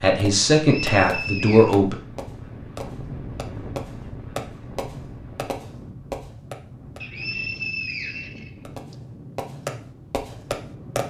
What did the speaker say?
At his second tap, the door opened.